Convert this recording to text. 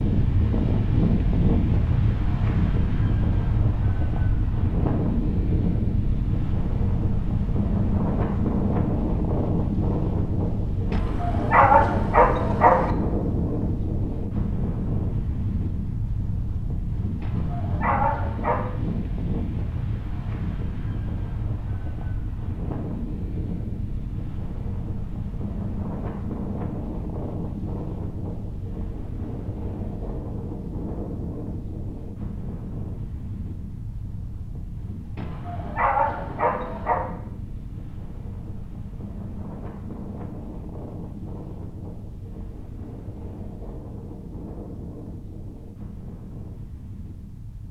(no speech)